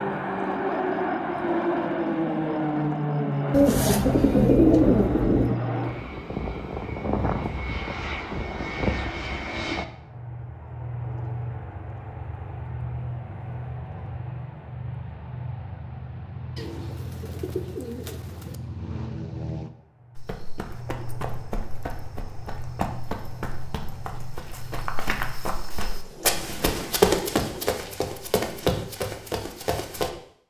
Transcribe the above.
(no speech)